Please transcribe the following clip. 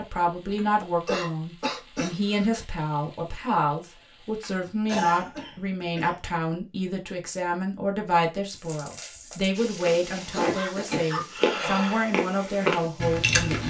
probably not work alone, and he and his pal or pals would certainly not remain uptown either to examine or divide their spoils. They would wait until they were safe, somewhere in one of their hellholes on the